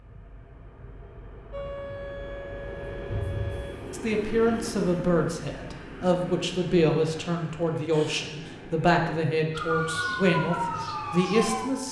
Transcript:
It's the appearance of a bird's head, of which the bill is turned toward the ocean, the back of the head towards Weymouth. The isthmus